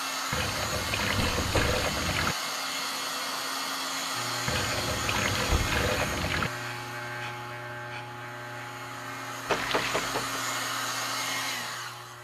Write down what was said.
(no speech)